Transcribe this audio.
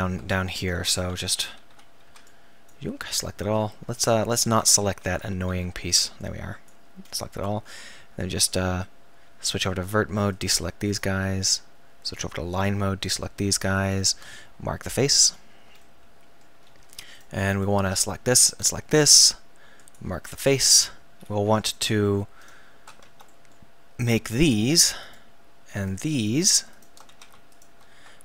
down here. So just select it all. Let's not select that annoying piece. There we are. Select it all. Then just switch over to vert mode, deselect these guys. Switch over to line mode, deselect these guys. Mark the face. And we want to select this and select this. Mark the face. We'll want to make these and these